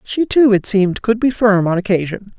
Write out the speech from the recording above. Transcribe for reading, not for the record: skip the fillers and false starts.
She too, it seemed, could be firm on occasion.